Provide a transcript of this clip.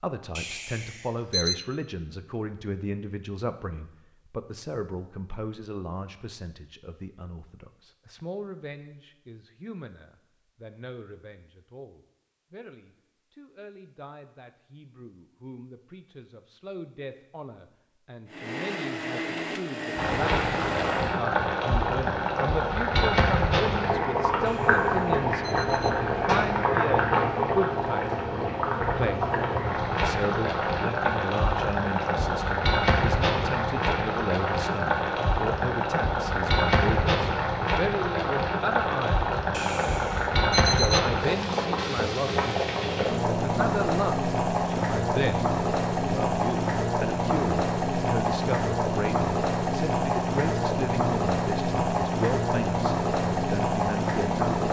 Other types tend to follow various religions according to the individual's upbringing, but the cerebral composes a large percentage of the unorthodox. A small revenge is humaner than no revenge at all. Verily, too early died that Hebrew whom the preachers of slow death honor, and to many has it proved the from the future come visions with stealthy pinions and fine fear of the good type to play. The cerebral, lacking a large alimentary system, is not tempted to overload his stomach or overtax his vital organs. Verily, with other eyes shall I then seek my lost one, with another love shall I then love you. Madame Curie, co-discoverer of radium, said to be the greatest living woman of this type, is world famous and is going to be known for her noble